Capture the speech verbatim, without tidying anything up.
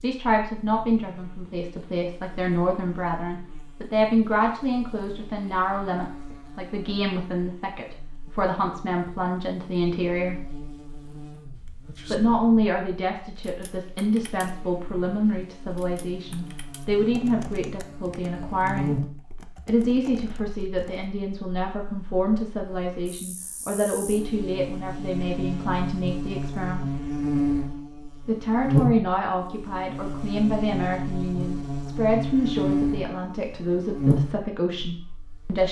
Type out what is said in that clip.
These tribes have not been driven from place to place like their northern brethren, but they have been gradually enclosed within narrow limits, like the game within the thicket, before the huntsmen plunge into the interior. But not only are they destitute of this indispensable preliminary to civilization, they would even have great difficulty in acquiring it. It is easy to foresee that the Indians will never conform to civilization, or that it will be too late whenever they may be inclined to make the experiment. The territory now occupied or claimed by the American Union spreads from the shores of the Atlantic to those of the Pacific Ocean.